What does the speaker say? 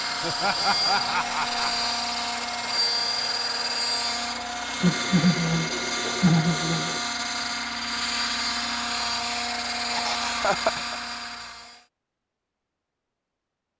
(no speech)